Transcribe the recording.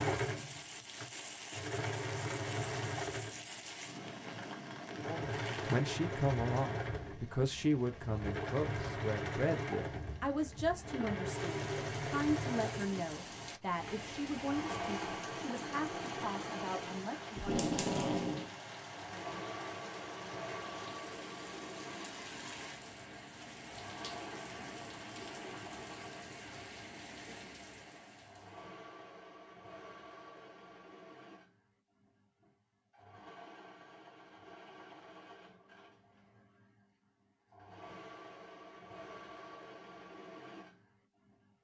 When she'd come along, because she would come in close where Fred did. I was just to understand, trying to let her know that if she were going to speak, she would have to talk about a much larger issue.